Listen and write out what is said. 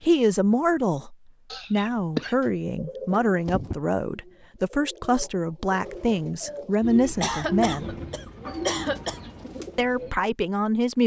He is immortal!" Now hurrying, muttering up the road, the first cluster of black things, reminiscent of men. "They're piping on his music.